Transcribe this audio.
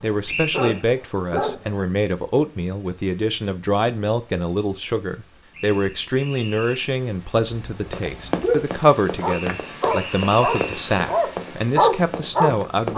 They were specially baked for us and were made of oatmeal with the addition of dried milk and a little sugar. They were extremely nourishing and pleasant to the taste, with a cover together, like the mouth of the sack, and this kept the snow out of